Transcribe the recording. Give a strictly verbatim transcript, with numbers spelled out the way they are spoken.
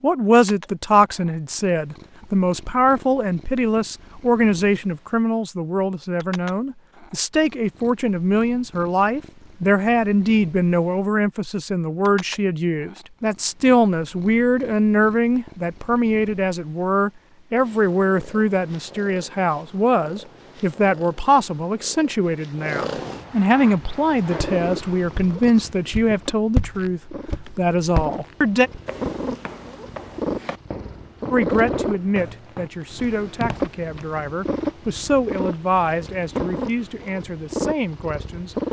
What was it the Toxin had said? The most powerful and pitiless organization of criminals the world has ever known? The stake a fortune of millions, her life? There had indeed been no overemphasis in the words she had used. That stillness, weird, unnerving, that permeated, as it were, everywhere through that mysterious house, was, if that were possible, accentuated now. And having applied the test, we are convinced that you have told the truth. That is all. Regret to admit that your pseudo-taxicab driver was so ill-advised as to refuse to answer the same questions